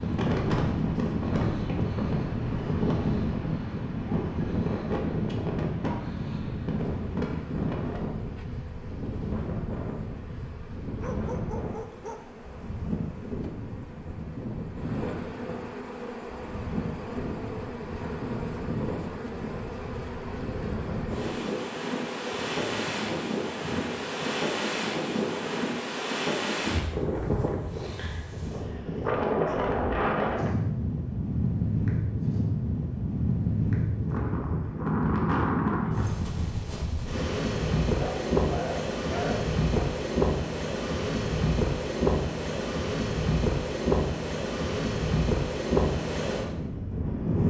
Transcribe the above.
(no speech)